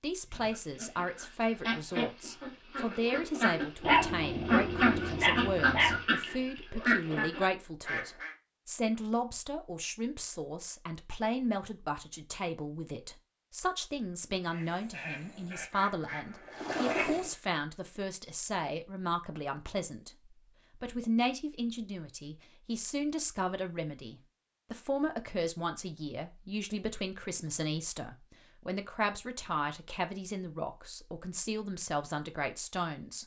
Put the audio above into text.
These places are its favourite resorts, for there it is able to obtain great quantities of worms, a food peculiarly grateful to it. Send lobster or shrimp sauce and plain melted butter to table with it. Such things being unknown to him in his fatherland, he of course found the first essay remarkably unpleasant. But with native ingenuity he soon discovered a remedy. The former occurs once a year, usually between Christmas and Easter, when the crabs retire to cavities in the rocks or conceal themselves under great stones.